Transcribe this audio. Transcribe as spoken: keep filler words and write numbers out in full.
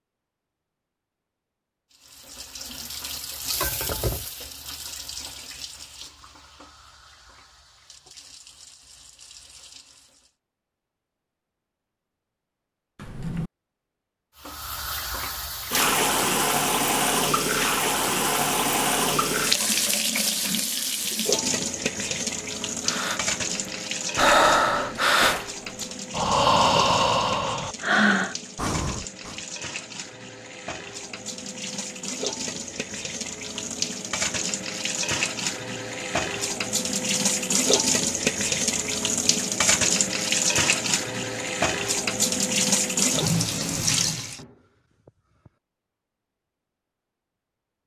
(no speech)